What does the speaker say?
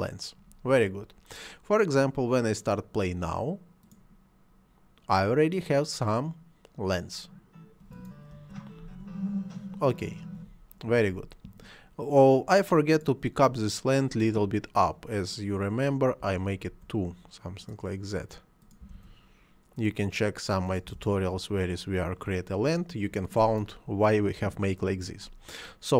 lens. Very good. For example, when I start play now, I already have some lens. Okay, very good. Oh, I forget to pick up this lens little bit up. As you remember, I make it 2, something like that. You can check some of my tutorials where we are create a lens. You can find why we have make like this. So